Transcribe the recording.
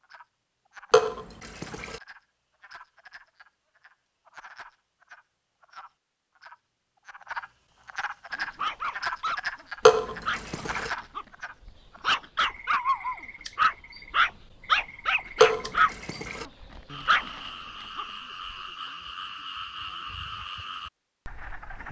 (no speech)